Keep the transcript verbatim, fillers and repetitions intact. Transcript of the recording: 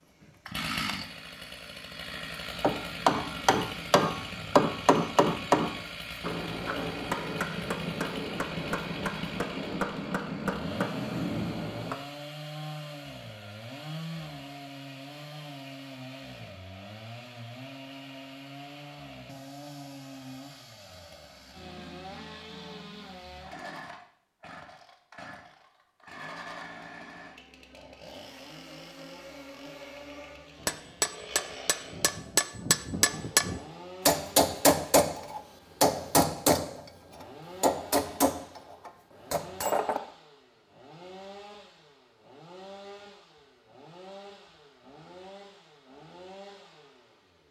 (no speech)